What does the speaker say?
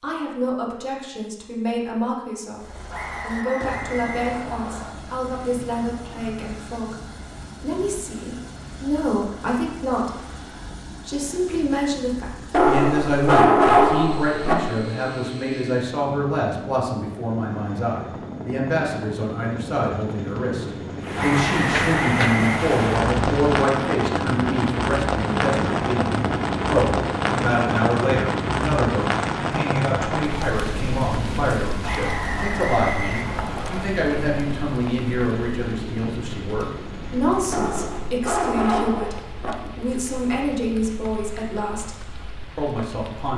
I have no objections to be made a marquis of, and go back to La Belle France, out of this land of plague and fog. Let me see. No, I think not. Just simply mention the fact. And as I went, a keen, bright picture of the hapless maid as I saw her last blossom before my mind's eye, the ambassadors on either side holding her wrist, and she shrinking from me forward while her poor white face turned to me to rescue the desperate being. Lo, about an hour later, another boat, containing about 20 pirates, came off and fired on the ship. It's a lie, man. Do you think I would have you tumbling in here over each other's heels if she were? Nonsense! Exclaimed Hubert, with some energy in his voice at last. I hurled myself upon